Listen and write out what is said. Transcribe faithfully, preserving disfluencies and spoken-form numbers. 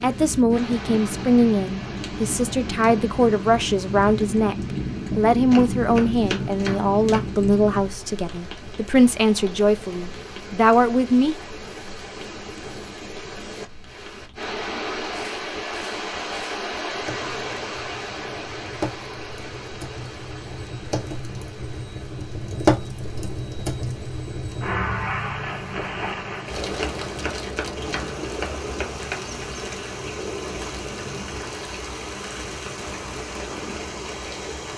At this moment he came springing in. His sister tied the cord of rushes around his neck, led him with her own hand, and they all left the little house together. The prince answered joyfully, "Thou art with me?"